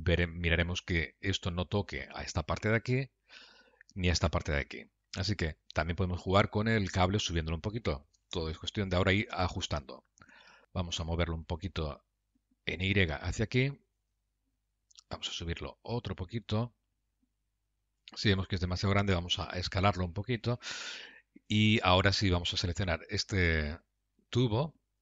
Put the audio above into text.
miraremos que esto no toque a esta parte de aquí ni a esta parte de aquí. Así que también podemos jugar con el cable subiéndolo un poquito. Todo es cuestión de ahora ir ajustando. Vamos a moverlo un poquito en Y hacia aquí. Vamos a subirlo otro poquito. Si vemos que es demasiado grande, vamos a escalarlo un poquito. Y ahora sí vamos a seleccionar este tubo